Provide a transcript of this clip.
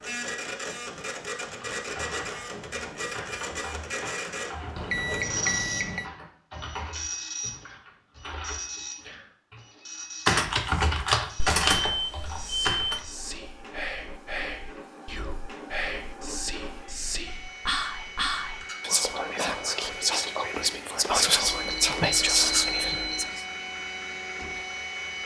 (no speech)